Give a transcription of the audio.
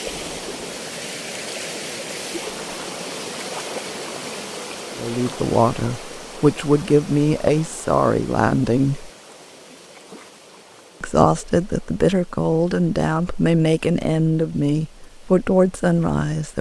I leave the water, which would give me a sorry landing. Exhausted that the bitter cold and damp may make an end of me, for toward sunrise